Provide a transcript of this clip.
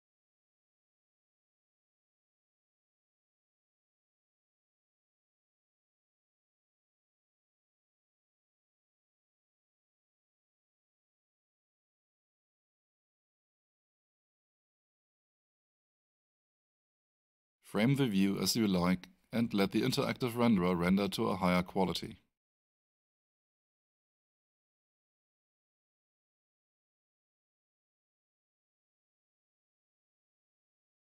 Frame the view as you like and let the interactive renderer render to a higher quality.